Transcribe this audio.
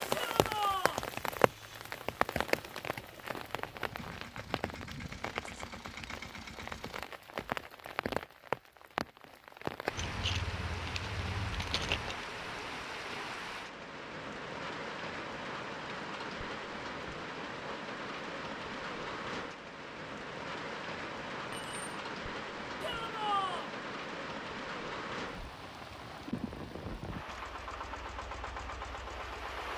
(no speech)